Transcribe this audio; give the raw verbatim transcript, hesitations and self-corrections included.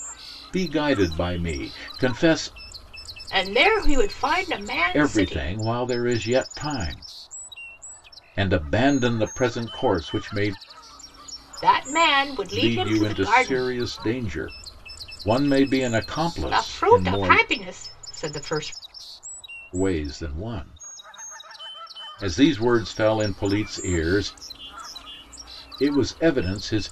Be guided by me. Confess, and there he would find a man everything sitting, while there is yet time, and abandon the present course which may that man would lead, lead him you to into the garden. serious danger. One may be an accomplice the fruit in of more happiness, said the first ways than one. As these words fell in Polite's ears, it was evidence his